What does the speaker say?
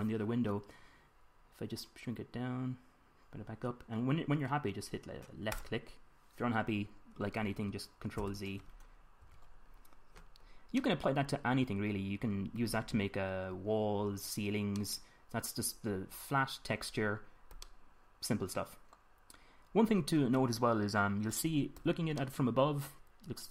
on the other window. If I just shrink it down, put it back up, and when you're happy, just hit left click. If you're unhappy, like anything, just Control Z. You can apply that to anything really. You can use that to make walls, ceilings. That's just the flat texture, simple stuff. One thing to note as well is you'll see, looking at it from above, looks